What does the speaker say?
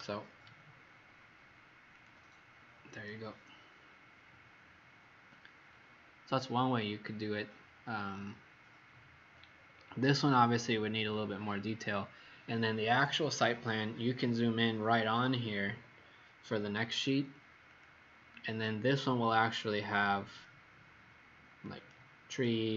So there you go. So that's one way you could do it. This one obviously would need a little bit more detail. And then the actual site plan, you can zoom in right on here for the next sheet. And then this one will actually have like trees.